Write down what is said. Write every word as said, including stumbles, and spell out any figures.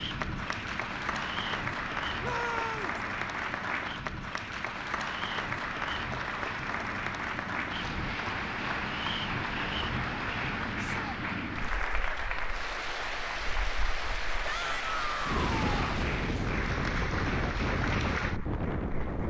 (no speech)